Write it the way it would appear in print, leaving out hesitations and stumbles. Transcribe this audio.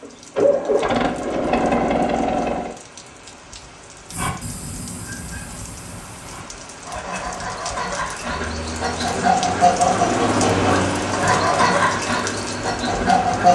(no speech)